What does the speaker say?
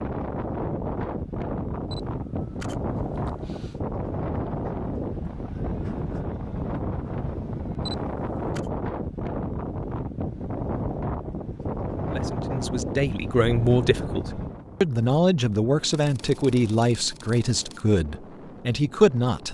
Blessington's was daily growing more difficult. The knowledge of the works of antiquity life's greatest good, and he could not